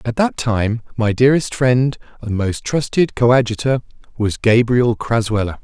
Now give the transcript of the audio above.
At that time, my dearest friend and most trusted coadjutor was Gabriel Crasweller.